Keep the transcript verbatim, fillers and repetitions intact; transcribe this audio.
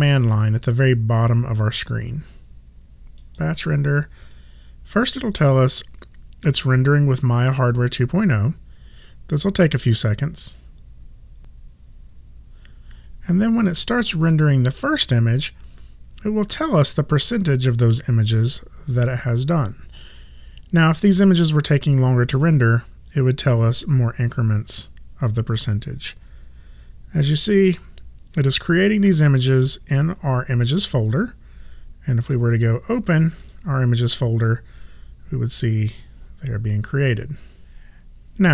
command line at the very bottom of our screen. Batch render. First it'll tell us it's rendering with Maya Hardware two point oh. This will take a few seconds. And then when it starts rendering the first image, it will tell us the percentage of those images that it has done. Now, if these images were taking longer to render, it would tell us more increments of the percentage. As you see, it is creating these images in our images folder. And if we were to go open our images folder, we would see they are being created.